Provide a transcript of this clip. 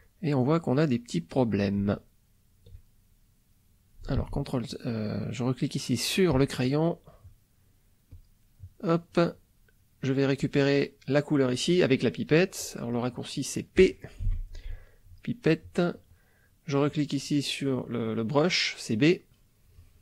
Et on voit qu'on a des petits problèmes. Alors, je reclique ici sur le crayon. Hop, je vais récupérer la couleur ici avec la pipette. Alors le raccourci c'est P, pipette. Je reclique ici sur le brush, c'est B.